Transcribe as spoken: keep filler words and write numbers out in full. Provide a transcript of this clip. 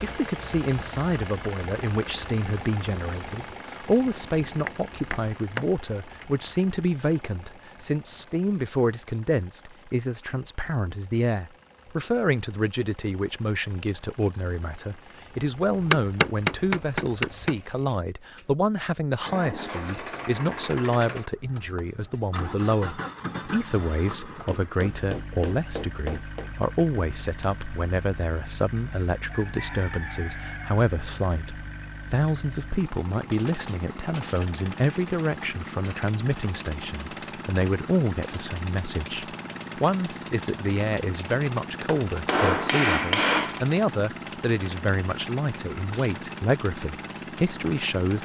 If we could see inside of a boiler in which steam had been generated, all the space not occupied with water would seem to be vacant, since steam before it is condensed is as transparent as the air. Referring to the rigidity which motion gives to ordinary matter, it is well known that when two vessels at sea collide, the one having the higher speed is not so liable to injury as the one with the lower. Ether waves, of a greater or less degree, are always set up whenever there are sudden electrical disturbances, however slight. Thousands of people might be listening at telephones in every direction from a transmitting station, and they would all get the same message. One is that the air is very much colder than at sea level, and the other that it is very much lighter in weight, telegraphy. History shows